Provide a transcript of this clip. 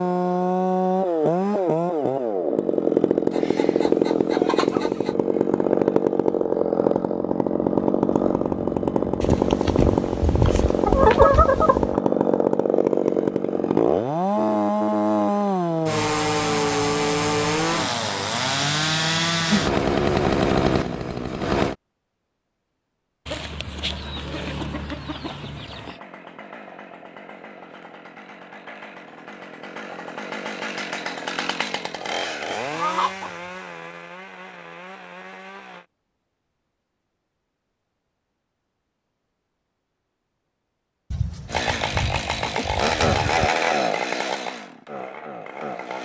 (no speech)